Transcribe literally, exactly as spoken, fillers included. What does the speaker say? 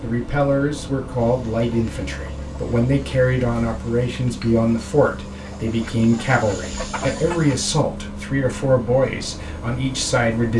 The repellers were called light infantry, but when they carried on operations beyond the fort, they became cavalry. At every assault, three or four boys on each side were